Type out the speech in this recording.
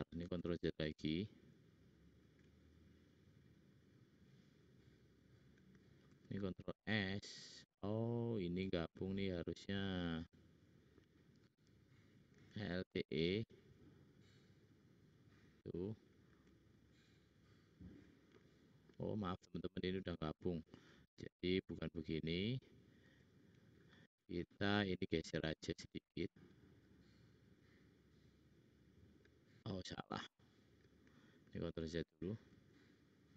Ini Ctrl Z lagi. Ini Ctrl S. Oh, ini gabung nih harusnya. LTE. Tuh. Oh, maaf teman-teman, ini udah gabung. Jadi bukan begini. Kita ini geser aja sedikit. Oh, salah. Ini Ctrl Z dulu.